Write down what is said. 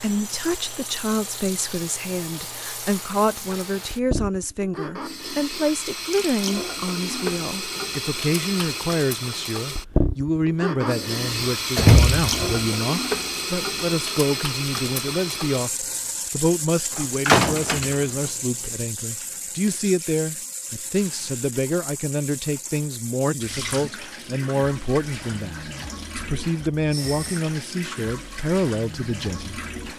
and he touched the child's face with his hand and caught one of her tears on his finger and placed it glittering on his wheel. If occasion requires, monsieur, you will remember that man who has just gone out, will you not? Let us go, continued De Winter. Let us be off. The boat must be waiting for us, and there is our sloop at anchor. Do you see it there? Methinks, said the beggar, I can undertake things more difficult and more important than that. Perceived a man walking on the seashore parallel to the jetty.